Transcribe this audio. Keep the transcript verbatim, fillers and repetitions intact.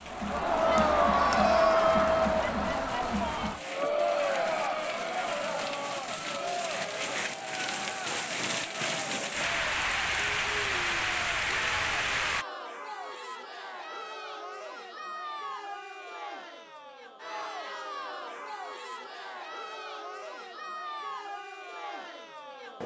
(no speech)